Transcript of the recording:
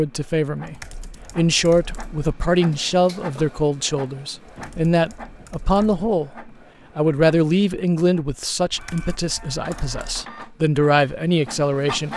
to favor me. In short, with a parting shove of their cold shoulders. And that, upon the whole, I would rather leave England with such impetus as I possess, than derive any acceleration